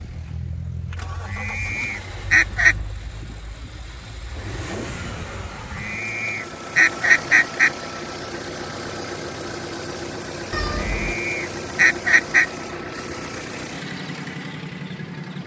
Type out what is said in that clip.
(no speech)